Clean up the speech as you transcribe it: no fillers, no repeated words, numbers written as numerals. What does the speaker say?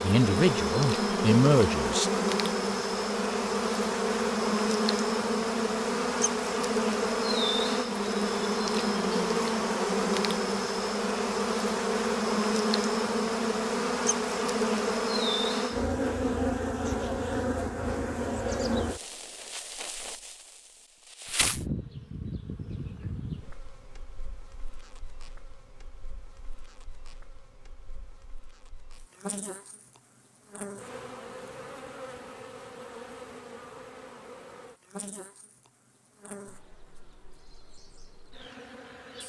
The individual emerges.